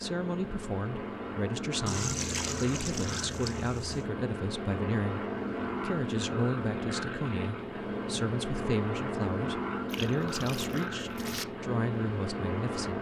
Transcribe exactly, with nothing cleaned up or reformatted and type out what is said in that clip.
Ceremony performed, register signed, Lady Pippin escorted out of sacred edifice by Veneering, carriages rolling back to Sticonia, servants with favors and flowers, Veneering's house reached, drawing room was magnificent,